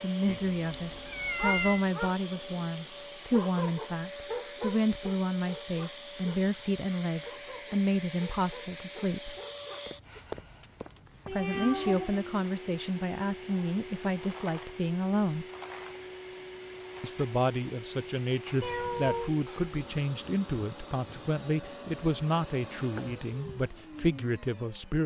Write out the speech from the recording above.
The misery of it! For although my body was warm, too warm in fact, the wind blew on my face and bare feet and legs and made it impossible to sleep. Presently she opened the conversation by asking me if I disliked being alone. "Is the body of such a nature that food could be changed into it, consequently it was not a true eating, but figurative of spirit.